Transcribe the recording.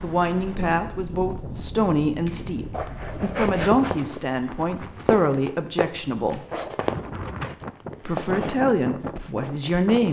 The winding path was both stony and steep, and from a donkey's standpoint, thoroughly objectionable. Prefer Italian. What is your name?